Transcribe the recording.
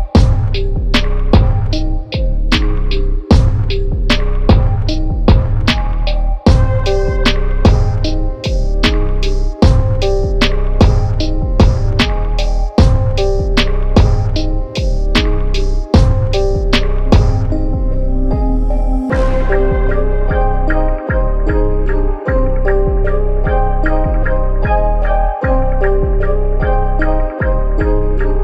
(no speech)